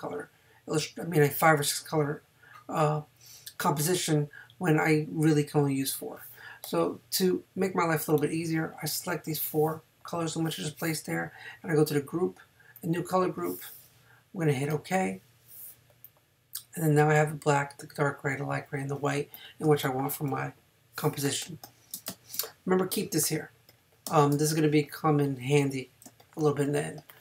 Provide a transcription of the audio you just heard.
color illustration, 5 or 6 color composition when I really can only use 4. So to make my life a little bit easier, I select these 4 colors which I just placed there, and I go to the group, a new color group. I'm going to hit OK. And then now I have the black, the dark gray, the light gray, and the white, in which I want for my composition. Remember, keep this here. This is going to become in handy a little bit in the end.